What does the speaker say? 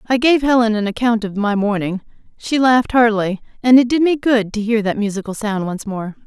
I gave Helen an account of my morning. She laughed heartily, and it did me good to hear that musical sound once more.